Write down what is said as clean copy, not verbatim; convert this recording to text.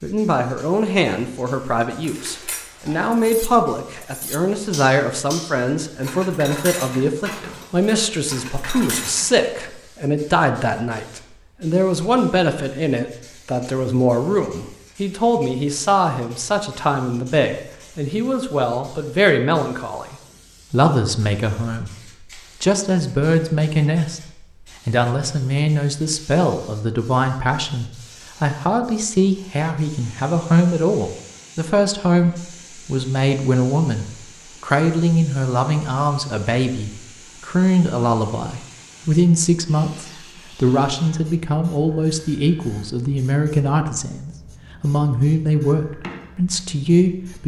written by her own hand for her private use, and now made public at the earnest desire of some friends and for the benefit of the afflicted. My mistress's papoose was sick, and it died that night, and there was one benefit in it, that there was more room. He told me he saw him such a time in the bay, and he was well, but very melancholy. Lovers make a home, just as birds make a nest, and unless a man knows the spell of the divine passion, I hardly see how he can have a home at all. The first home was made when a woman, cradling in her loving arms a baby, crooned a lullaby. Within 6 months, the Russians had become almost the equals of the American artisans, among whom they worked. And to you,